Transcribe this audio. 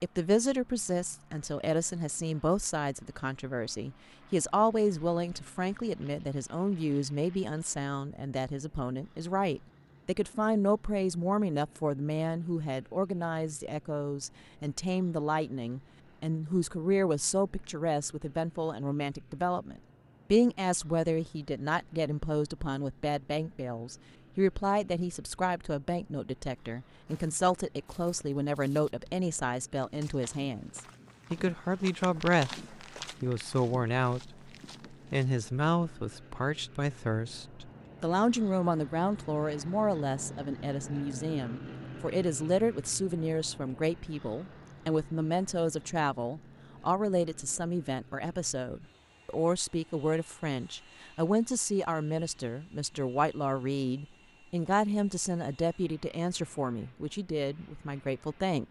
If the visitor persists until Edison has seen both sides of the controversy, he is always willing to frankly admit that his own views may be unsound and that his opponent is right. They could find no praise warm enough for the man who had organized the echoes and tamed the lightning, and whose career was so picturesque with eventful and romantic development. Being asked whether he did not get imposed upon with bad bank bills, he replied that he subscribed to a banknote detector and consulted it closely whenever a note of any size fell into his hands. He could hardly draw breath. He was so worn out, and his mouth was parched by thirst. The lounging room on the ground floor is more or less of an Edison museum, for it is littered with souvenirs from great people and with mementos of travel, all related to some event or episode. Or speak a word of French, I went to see our minister, Mr. Whitelaw Reid, and got him to send a deputy to answer for me, which he did with my grateful thanks.